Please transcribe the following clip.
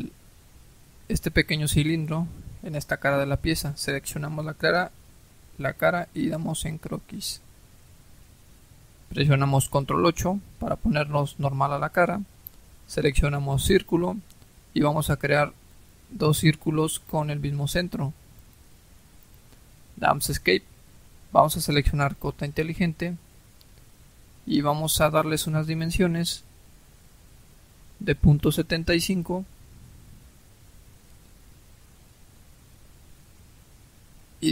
este pequeño cilindro en esta cara de la pieza. Seleccionamos la cara y damos en croquis. Presionamos control 8 para ponernos normal a la cara. Seleccionamos círculo y vamos a crear dos círculos con el mismo centro. Damos escape. Vamos a seleccionar cota inteligente y vamos a darles unas dimensiones de 0.75 y